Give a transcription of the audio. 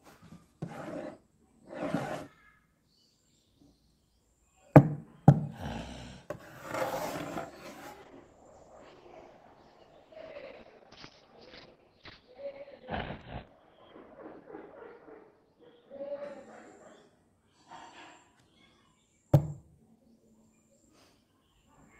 (no speech)